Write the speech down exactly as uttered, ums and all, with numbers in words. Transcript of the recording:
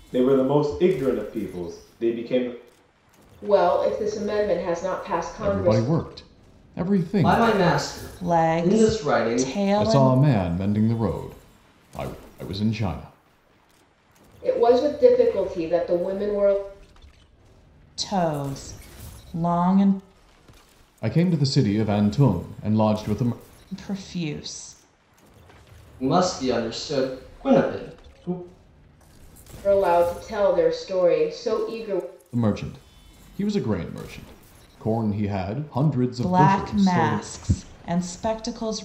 They were the most ignorant of peoples. They became... Well, if this amendment has not passed Congress... Everybody worked. Everything. By my master. Legs. In this writing... Tail. I saw a man mending the road. I, I was in China. It was with difficulty that the women were... Toes. Long and... I came to the city of Antung and lodged with them. Profuse. It must be understood, Quinnipiac, who were allowed to tell their story, so eager. The merchant. He was a grain merchant. Corn he had, hundreds of Black bushels. Black masks and spectacles